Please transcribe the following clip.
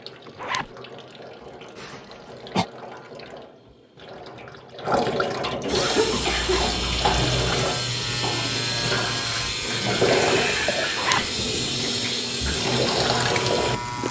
(no speech)